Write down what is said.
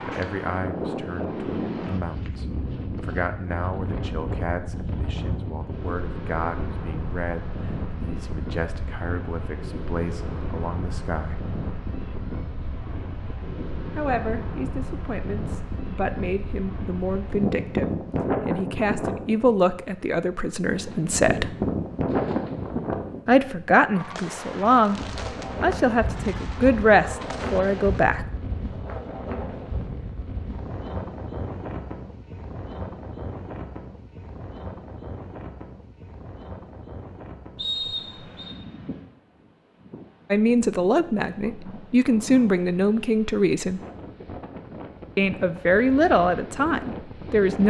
Every eye was turned toward the mountains. Forgotten now were the Chilcats and missions, while the word of God was being read, and these majestic hieroglyphics blazoned along the sky. However, these disappointments but made him the more vindictive, and he cast an evil look at the other prisoners and said, "I'd forgotten it could be so long. I shall have to take a good rest before I go back." By means of the love magnet, you can soon bring the Gnome King to reason. Gain a very little at a time. There is no